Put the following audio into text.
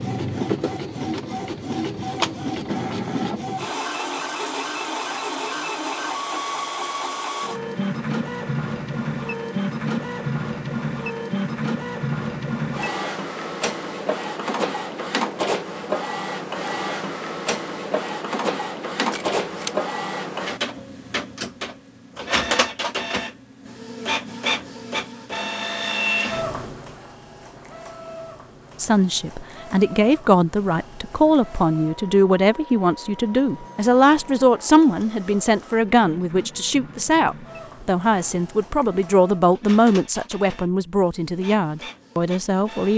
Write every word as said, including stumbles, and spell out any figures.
Sonship, and it gave God the right to call upon you to do whatever he wants you to do. As a last resort, someone had been sent for a gun with which to shoot the sow, though Hyacinth would probably draw the bolt the moment such a weapon was brought into the yard. Herself, or even